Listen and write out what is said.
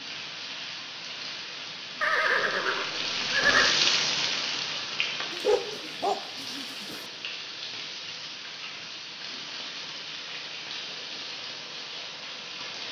(no speech)